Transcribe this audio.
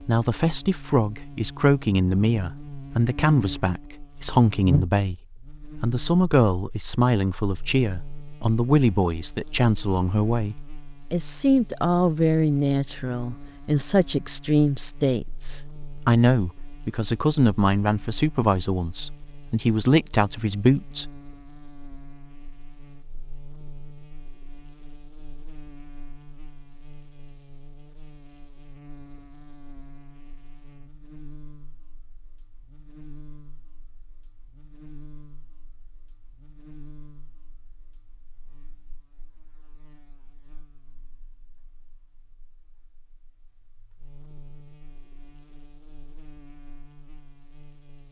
Now the festive frog is croaking in the mere, and the canvasback is honking in the bay, and the summer girl is smiling full of cheer on the willy boys that chance along her way. It seemed all very natural in such extreme states. I know, because a cousin of mine ran for supervisor once, and he was licked out of his boots.